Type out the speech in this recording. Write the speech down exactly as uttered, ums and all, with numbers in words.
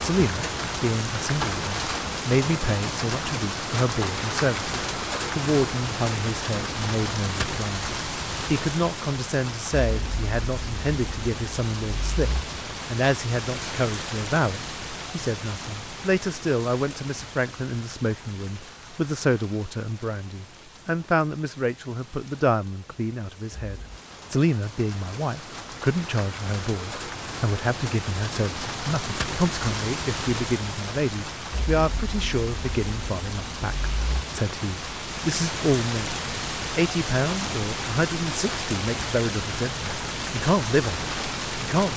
Selina, being a single woman, made me pay so much a week for her board and services. The warden hung his head and made no reply. He could not condescend to say that he had not intended to give his son-in-law the slip, and as he had not the courage to avow it, he said nothing. Later still, I went to Misser Franklin in the smoking-room with the soda-water and brandy, and found that Miss Rachel had put the diamond clean out of his head. Selina, being my wife, couldn't charge for her board, and would have to give me her services for nothing. Consequently, if we begin with my lady, we are pretty sure of beginning far enough back, said he. This is all nonsense. Eighty pounds or a hundred and sixty makes very little difference. You can't live on it. You can't